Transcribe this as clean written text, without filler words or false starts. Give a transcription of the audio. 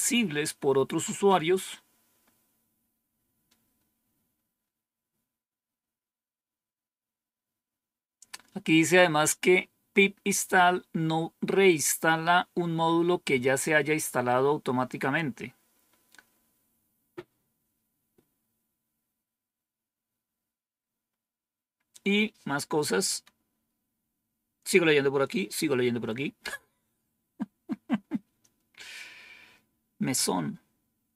accesibles por otros usuarios. Aquí dice además que pip install no reinstala un módulo que ya se haya instalado automáticamente. Y más cosas. Sigo leyendo por aquí, sigo leyendo por aquí. Mesón.